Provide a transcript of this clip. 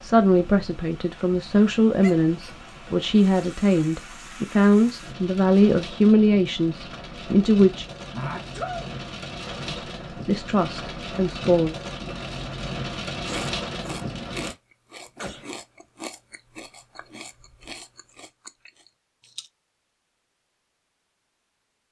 Suddenly precipitated from the social eminence which he had attained, he found in the valley of humiliations into which distrust and scorn.